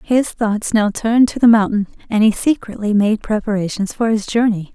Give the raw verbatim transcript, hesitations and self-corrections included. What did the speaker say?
His thoughts now turned to the mountain, and he secretly made preparations for his journey.